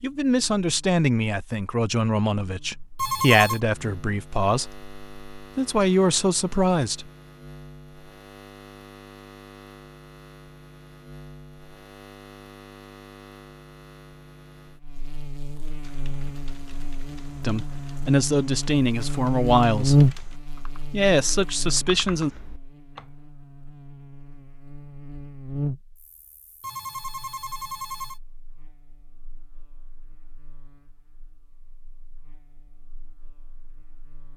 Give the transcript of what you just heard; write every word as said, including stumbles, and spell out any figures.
You've been misunderstanding me, I think, Rođen Romanovich, he added after a brief pause. That's why you are so surprised. And as though disdaining his former wiles. Mm. Yes, yeah, such suspicions and...